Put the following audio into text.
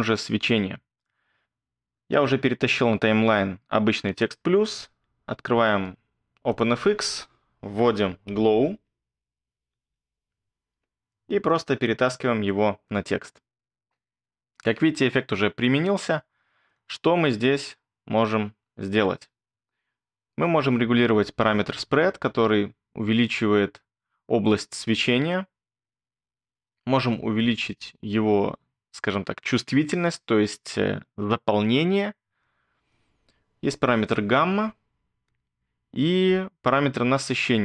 же свечение. Я уже перетащил на таймлайн обычный текст плюс. Открываем OpenFX, вводим glow и просто перетаскиваем его на текст. Как видите, эффект уже применился. Что мы здесь можем сделать? Мы можем регулировать параметр spread, который увеличивает область свечения. Можем увеличить его, скажем так, чувствительность, то есть заполнение. Есть параметр гамма и параметр насыщения.